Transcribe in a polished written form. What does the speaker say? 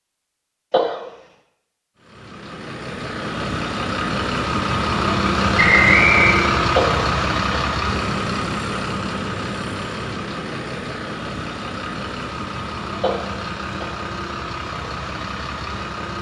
(no speech)